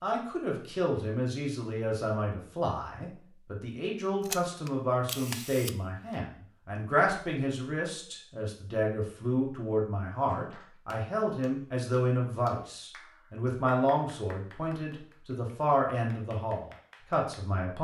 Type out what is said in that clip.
I could have killed him as easily as I might a fly, but the age-old custom of Barsoom stayed my hand, and grasping his wrist as the dagger flew toward my heart, I held him as though in a vice, and with my longsword pointed to the far end of the hall. Cuts of my opponent